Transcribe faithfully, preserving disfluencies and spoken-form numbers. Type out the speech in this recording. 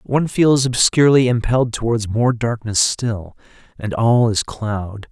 one feels obscurely impelled towards more darkness still, and all is cloud.